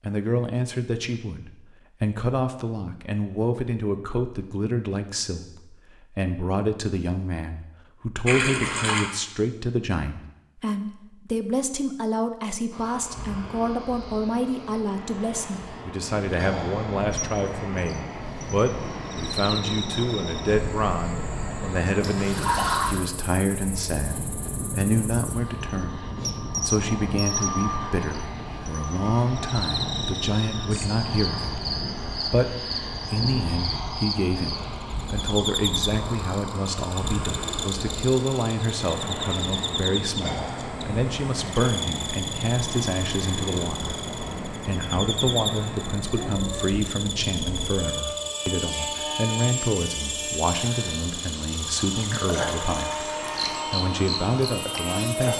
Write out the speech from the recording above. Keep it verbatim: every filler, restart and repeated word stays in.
And the girl answered that she would, and cut off the lock, and wove it into a coat that glittered like silk, and brought it to the young man, who told her to carry it straight to the giant. And they blessed him aloud as he passed, and called upon Almighty Allah to bless him. We decided to have one last try for May, but we found you two and a dead Ron on the head of a native. He was tired and sad, and knew not where to turn, so she began to weep bitterly. For a long time the giant would not hear of it, but in the end he gave in, and told her exactly how it must all be done. It was to kill the lion herself and cut him up very small, and then she must burn him and cast his ashes into the water. And out of the water the prince would come free from enchantment forever. He did all, and ran towards him, washing the wound and laying soothing herbs upon it. And when she had bound it up, the lion thanked